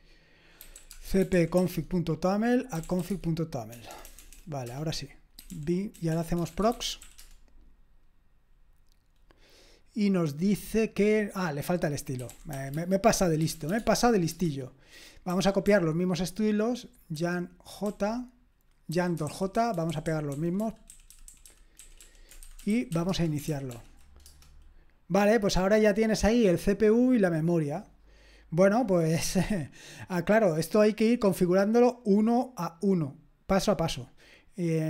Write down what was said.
cp-config.toml a config.toml. Vale, ahora sí. Y ahora hacemos prox. Y nos dice que... le falta el estilo. Me pasa de listo, me pasa de listillo. Vamos a copiar los mismos estilos. Jan2j, vamos a pegar los mismos. Y vamos a iniciarlo. Vale, pues ahora ya tienes ahí el CPU y la memoria. Bueno, pues... claro, esto hay que ir configurándolo uno a uno, paso a paso.